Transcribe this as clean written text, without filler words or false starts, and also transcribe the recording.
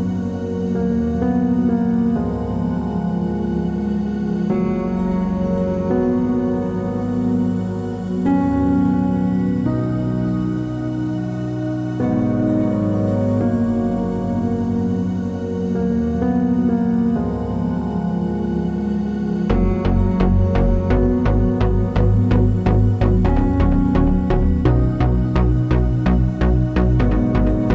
(no speech)